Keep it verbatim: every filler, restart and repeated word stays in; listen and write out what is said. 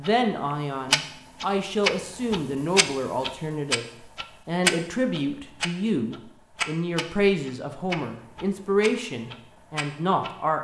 Then, Aion, I shall assume the nobler alternative, and attribute to you, in your praises of Homer, inspiration, and not art.